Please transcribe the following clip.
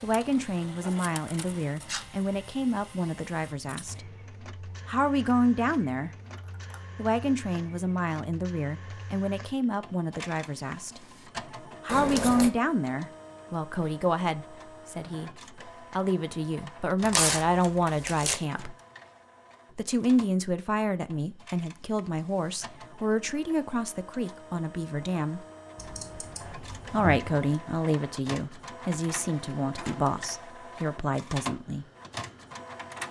The wagon train was a mile in the rear, and when it came up, one of the drivers asked, "How are we going down there?" The wagon train was a mile in the rear, and when it came up, one of the drivers asked, "How are we going down there?" "Well, Cody, go ahead," said he. "I'll leave it to you, but remember that I don't want a dry camp." The 2 Indians who had fired at me and had killed my horse were retreating across the creek on a beaver dam. "All right, Cody, I'll leave it to you, as you seem to want to be boss," he replied pleasantly.